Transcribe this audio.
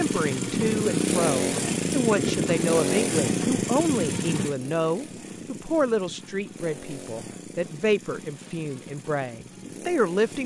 simpering to and fro. And what should they know of England, who only England know? The poor little street-bred people that vapor and fume and brag. They are lifting